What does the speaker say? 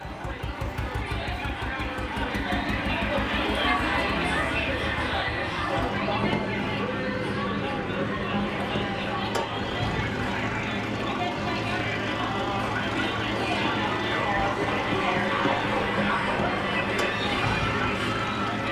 (no speech)